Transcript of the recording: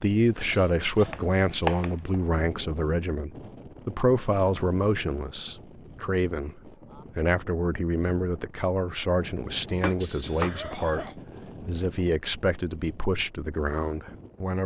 The youth shot a swift glance along the blue ranks of the regiment. The profiles were motionless, craven, and afterward he remembered that the color sergeant was standing with his legs apart, as if he expected to be pushed to the ground.